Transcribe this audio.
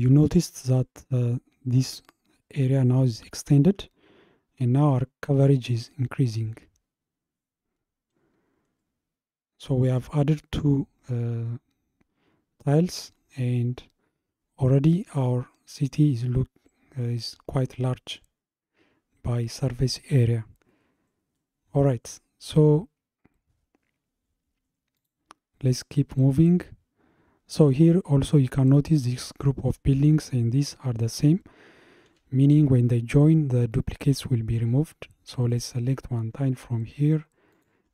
You noticed that this area now is extended, and now our coverage is increasing. So we have added 2 tiles, and already our city is quite large by surface area. Alright, so let's keep moving. So here also you can notice this group of buildings, and these are the same, meaning when they join, the duplicates will be removed. So let's select one tile from here